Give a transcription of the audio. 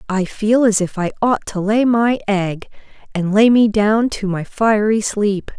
I feel as if I ought to lay my egg and lay me down to my fiery sleep.